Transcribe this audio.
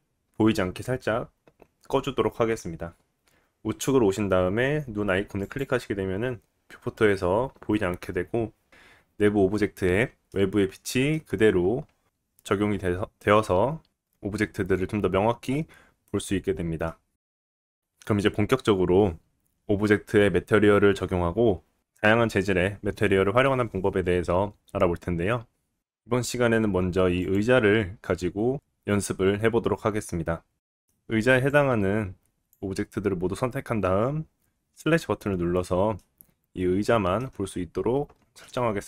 보이지 않게 살짝 꺼주도록 하겠습니다. 우측으로 오신 다음에 눈 아이콘을 클릭하시게 되면은 뷰포터에서 보이지 않게 되고 내부 오브젝트 앱 외부의 빛이 그대로 적용이 되어서 오브젝트들을 좀 더 명확히 볼 수 있게 됩니다. 그럼 이제 본격적으로 오브젝트의 매테리얼을 적용하고 다양한 재질의 매테리얼을 활용하는 방법에 대해서 알아볼 텐데요. 이번 시간에는 먼저 이 의자를 가지고 연습을 해보도록 하겠습니다. 의자에 해당하는 오브젝트들을 모두 선택한 다음 슬래시 버튼을 눌러서 이 의자만 볼 수 있도록 설정하겠습니다.